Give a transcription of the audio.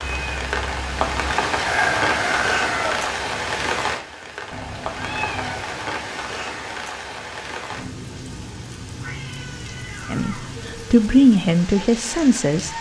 To bring him to his senses,